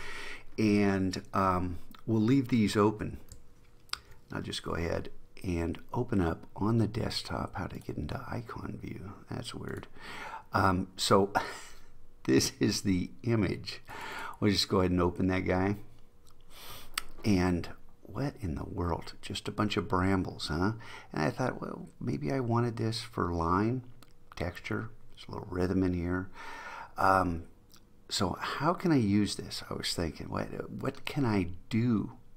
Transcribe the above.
And we'll leave these open. I'll just go ahead and open up on the desktop. How to get into icon view? That's weird. So this is the image. We'll just go ahead and open that guy. And what in the world? Just a bunch of brambles, huh? And I thought, well, maybe I wanted this for line texture. There's a little rhythm in here. So how can I use this? I was thinking, what can I do